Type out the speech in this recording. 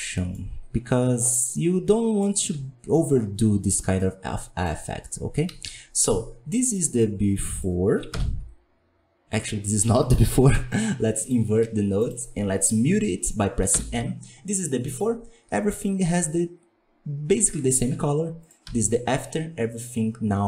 because you don't want to overdo this kind of effect. Okay, so this is the before. Actually, this is not the before. Let's invert the notes and let's mute it by pressing M. This is the before. Everything has basically the same color. This is the after. Everything now